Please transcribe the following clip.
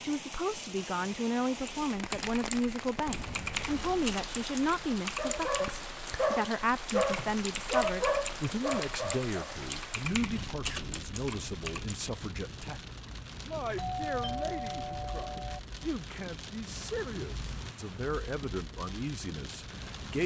She was supposed to be gone to an early performance at one of the musical banks, and told me that she should not be missed till breakfast, that her absence must then be discovered. Within the next day or two, a new departure was noticeable in Suffragette Tackett. "My dear lady," he cried, "you can't be serious." To their evident uneasiness,